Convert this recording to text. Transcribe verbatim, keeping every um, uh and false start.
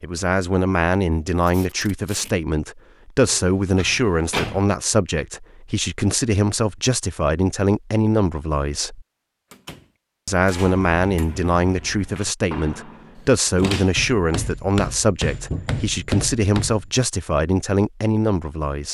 It was as when a man, in denying the truth of a statement, does so with an assurance that on that subject he should consider himself justified in telling any number of lies. It was as when a man, in denying the truth of a statement, does so with an assurance that on that subject he should consider himself justified in telling any number of lies.